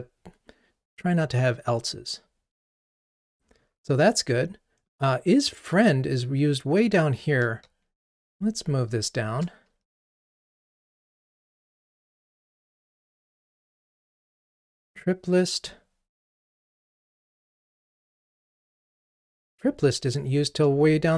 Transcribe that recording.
try not to have else's. So that's good. Is friend is used way down here. Let's move this down. Trip list. Trip list isn't used till way down